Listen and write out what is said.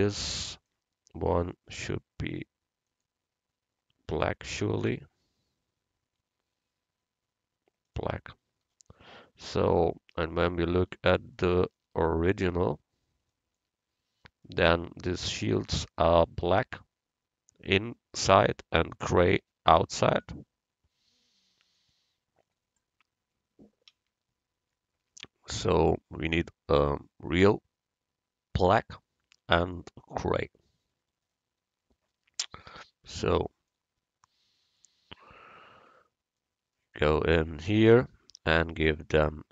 This one should be black, surely. Black. So, and when we look at the original, then these shields are black inside and gray outside. So we need real black and gray. So go in here and give them